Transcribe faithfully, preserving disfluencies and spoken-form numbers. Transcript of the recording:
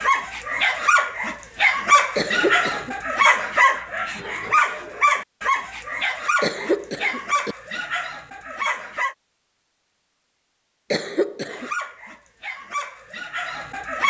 (no speech)